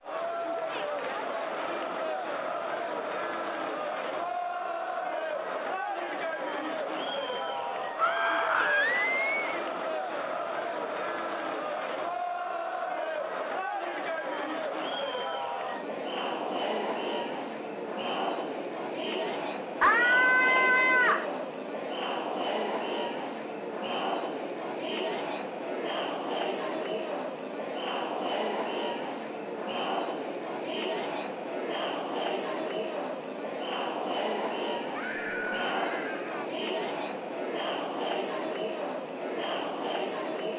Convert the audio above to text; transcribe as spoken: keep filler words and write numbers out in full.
(no speech)